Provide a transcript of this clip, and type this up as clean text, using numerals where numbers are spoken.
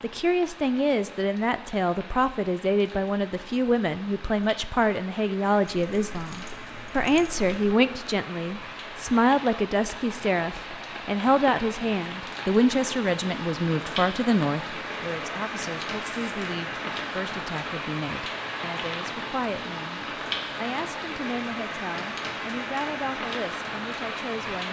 The curious thing is that in that tale the prophet is aided by one of the few women who play much part in the hagiology of Islam. For answer he winked gently, smiled like a dusky seraph, and held out his hand. The Winchester regiment was moved far to the north, where its officers hopefully believed that the first attack would be made. All days were quiet now. I asked him to name a hotel, and he rattled off a list from which I chose one